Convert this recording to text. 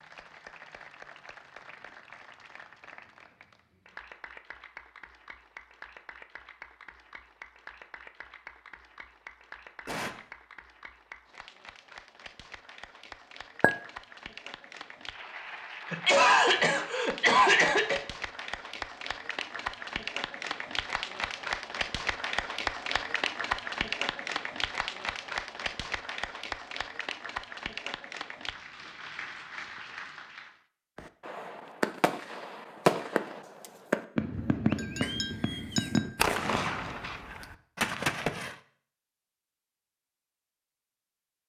(no speech)